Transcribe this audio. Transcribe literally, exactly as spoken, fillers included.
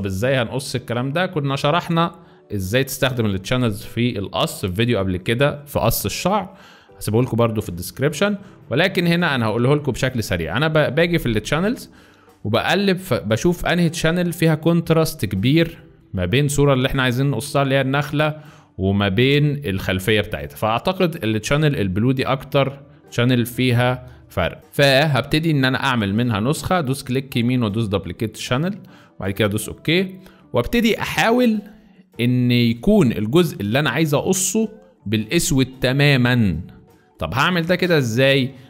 ازاي هنقص الكلام ده. كنا شرحنا ازاي تستخدم التشانلز في القص في فيديو قبل كده في قص الشعر، هسيبه لكم برده في الديسكريبشن، ولكن هنا انا هقوله لكم بشكل سريع. انا باجي في التشانلز وبقلب بشوف انهي تشانل فيها كونتراست كبير ما بين الصوره اللي احنا عايزين نقصها اللي هي النخله وما بين الخلفيه بتاعتها. فاعتقد التشانل البلو دي اكتر تشانل فيها فرق، فهبتدي ان انا اعمل منها نسخه. ادوس كليك يمين وادوس دوبليكيت شانل وبعد كده ادوس اوكي، وابتدي احاول ان يكون الجزء اللي انا عايز اقصه بالاسود تماما. طب هعمل ده كده ازاي؟